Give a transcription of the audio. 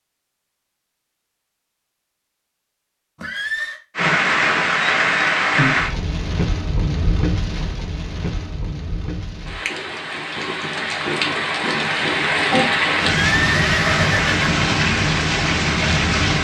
(no speech)